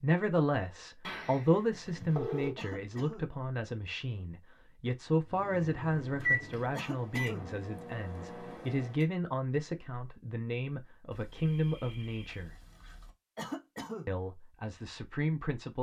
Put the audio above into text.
Nevertheless, although this system of nature is looked upon as a machine, yet so far as it has reference to rational beings as its ends, it is given on this account the name of a kingdom of nature, as the supreme principle